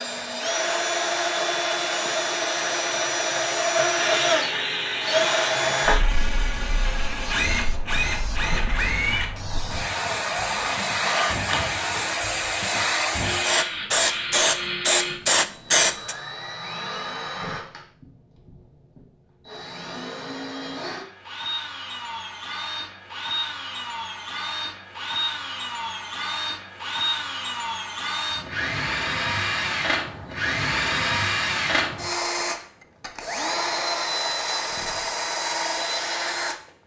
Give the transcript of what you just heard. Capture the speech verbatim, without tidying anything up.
(no speech)